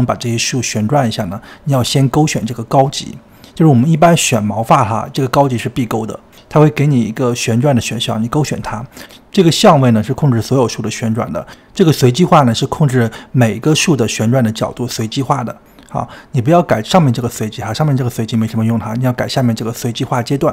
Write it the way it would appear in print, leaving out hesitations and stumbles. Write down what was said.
把这些树旋转一下呢，你要先勾选这个高级，就是我们一般选毛发哈，这个高级是必勾的，它会给你一个旋转的选项，你勾选它。这个相位呢是控制所有树的旋转的，这个随机化呢是控制每个树的旋转的角度随机化的。好，你不要改上面这个随机哈，上面这个随机没什么用哈，你要改下面这个随机化阶段。